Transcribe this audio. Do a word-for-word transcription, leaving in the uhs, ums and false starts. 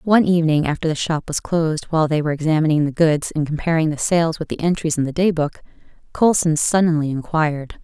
One evening after the shop was closed, while they were examining the goods and comparing the sales with the entries in the daybook, Coulson suddenly inquired,